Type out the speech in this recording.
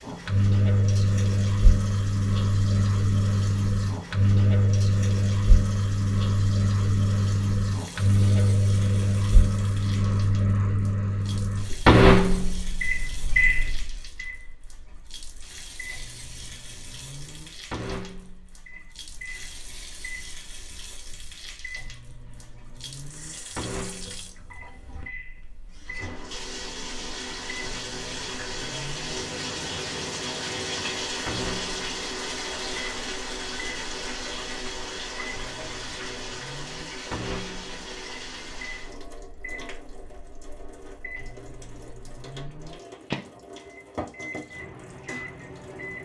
(no speech)